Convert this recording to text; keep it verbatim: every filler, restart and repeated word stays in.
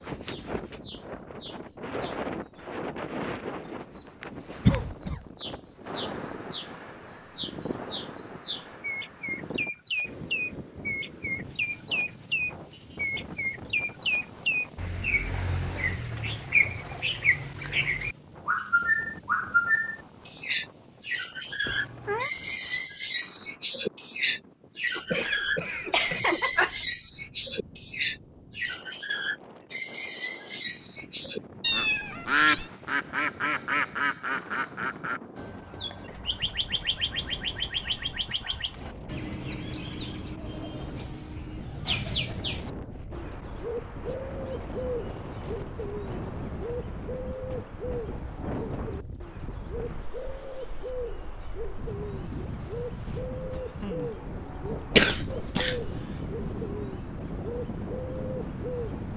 (no speech)